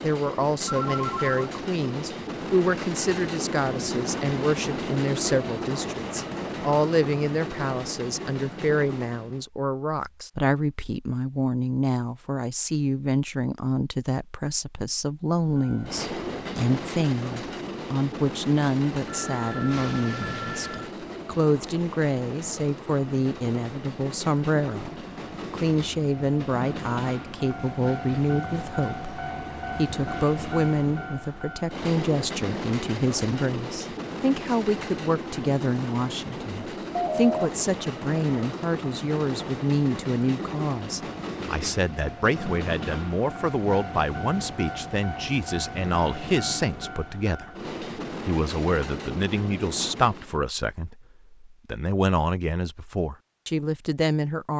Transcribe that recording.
There were also many fairy queens, who were considered as goddesses and worshipped in their several districts, all living in their palaces under fairy mounds or rocks. But I repeat my warning now, for I see you venturing on to that precipice of loneliness and fame on which none but sad and lonely ones, clothed in gray save for the inevitable sombrero, clean-shaven, bright-eyed, capable, renewed with hope. He took both women with a protecting gesture into his embrace. Think how we could work together in Washington. Think what such a brain and heart as yours would mean to a new cause. I said that Braithwaite had done more for the world by one speech than Jesus and all his saints put together. He was aware that the knitting needles stopped for a second. Then they went on again as before. She lifted them in her arms.